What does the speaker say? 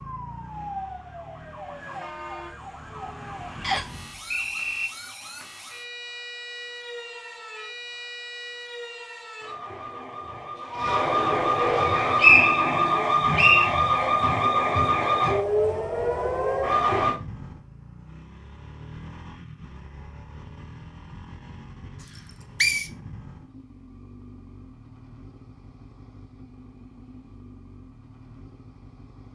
(no speech)